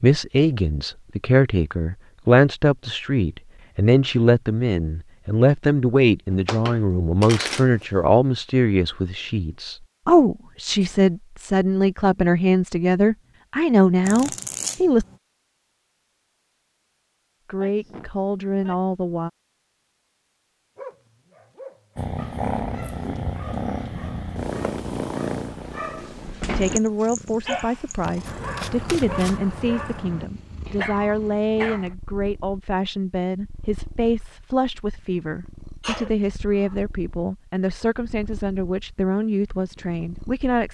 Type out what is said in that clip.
Miss Agins, the caretaker, glanced up the street, and then she let them in, and left them to wait in the drawing room amongst furniture all mysterious with sheets. "Oh," she said suddenly, clapping her hands together. "I know now. He looks great cauldron all the while." Taking the royal forces by surprise, defeated them and seized the kingdom. Desire lay in a great old-fashioned bed, his face flushed with fever. Into the history of their people and the circumstances under which their own youth was trained, we cannot